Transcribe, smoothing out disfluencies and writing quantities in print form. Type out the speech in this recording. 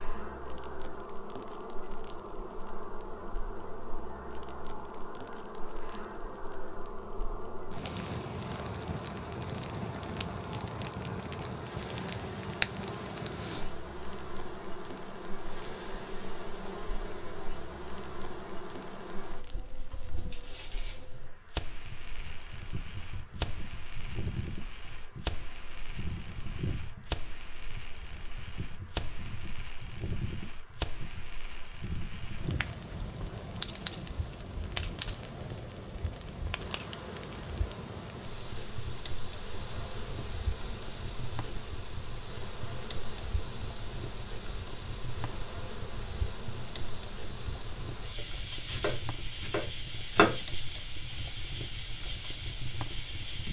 (no speech)